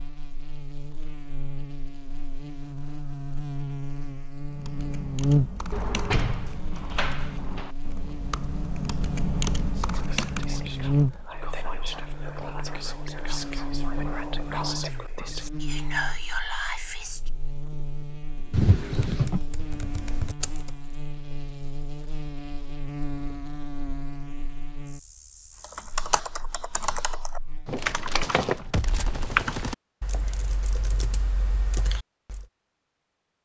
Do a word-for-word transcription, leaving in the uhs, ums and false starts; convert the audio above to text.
(no speech)